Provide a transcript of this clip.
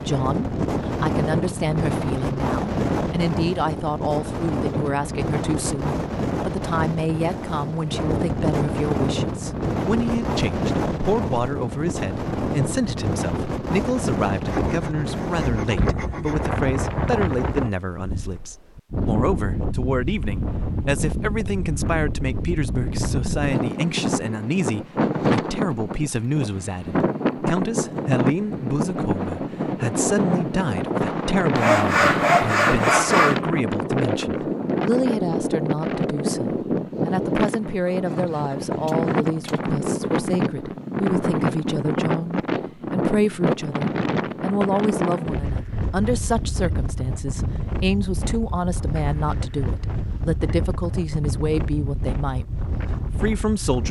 John, I can understand her feeling now, and indeed I thought all through that you were asking her too soon. But the time may yet come when she will think better of your wishes. When he had changed, poured water over his head, and scented himself, Nicholas arrived at the governor's rather late, but with the phrase "better late than never" on his lips. Moreover, toward evening, as if everything conspired to make Petersburg society anxious and uneasy, a terrible piece of news was added. Countess Helene Bezukhova had suddenly died of that terrible malady that had been so agreeable to mention. Lily had asked her not to do so, and at the present period of their lives, all Lily's requests were sacred. We will think of each other, John, and pray for each other, and will always love one another. Under such circumstances, Ames was too honest a man not to do it, let the difficulties in his way be what they might. Free from soldiers,